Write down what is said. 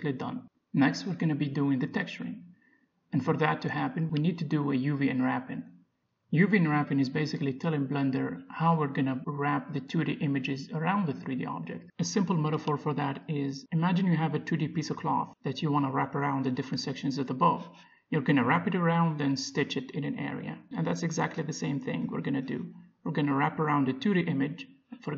Okay, done. Next, we're going to be doing the texturing. And for that to happen, we need to do a UV unwrapping. UV unwrapping is basically telling Blender how we're going to wrap the 2D images around the 3D object. A simple metaphor for that is, imagine you have a 2D piece of cloth that you want to wrap around the different sections of the bow. You're going to wrap it around and stitch it in an area. And that's exactly the same thing we're going to do. We're going to wrap around the 2D image. For